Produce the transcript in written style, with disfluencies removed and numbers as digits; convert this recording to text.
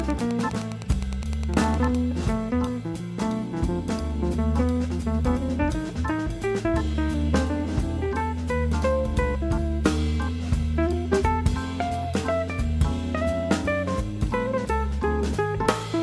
(no speech)